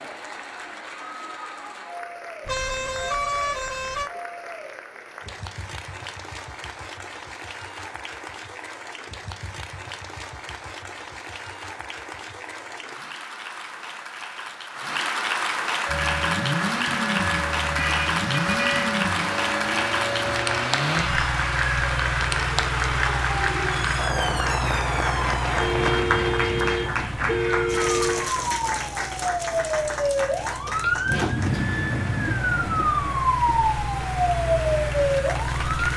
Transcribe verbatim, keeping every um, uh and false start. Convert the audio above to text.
(no speech)